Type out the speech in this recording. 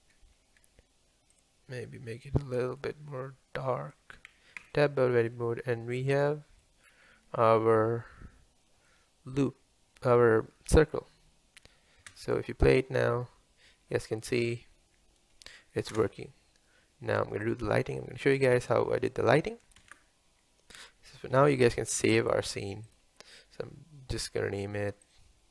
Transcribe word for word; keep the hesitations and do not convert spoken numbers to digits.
maybe make it a little bit more dark. Tab already mode, and we have our loop, our circle. So if you play it now, you guys can see it's working. Now I'm going to do the lighting. I'm going to show you guys how I did the lighting. So for now you guys can save our scene. So I'm just going to name it